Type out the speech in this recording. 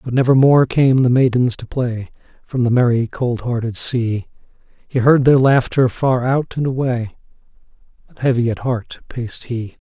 But never more came the maidens to play from the merry, cold-hearted sea. He heard their laughter far out and away, but heavy at heart paced he.